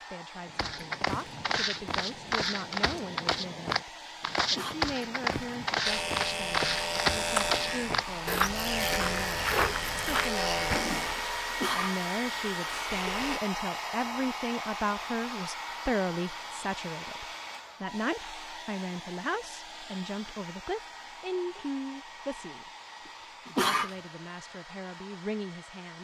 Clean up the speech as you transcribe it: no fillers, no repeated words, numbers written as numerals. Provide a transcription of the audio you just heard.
They had tried stopping the clock so that the ghost would not know when it was midnight. But she made her appearance just the same, with that truthful, American personality. And there she would stand until everything about her was thoroughly saturated. That night, I ran from the house and jumped over the cliff into the sea. Ejaculated the master of Harrowby, wringing his hands.